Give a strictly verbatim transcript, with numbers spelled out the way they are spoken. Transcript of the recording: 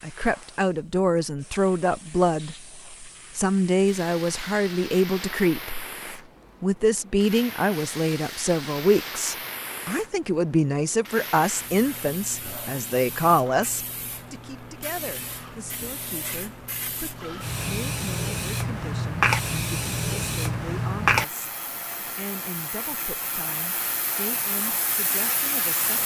I crept out of doors and throwed up blood. Some days I was hardly able to creep. With this beating, I was laid up several weeks. I think it would be nicer for us infants, as they call us, to keep together. The storekeeper quickly made known her condition and became the slavery office. And in double quick time, J M suggestion of a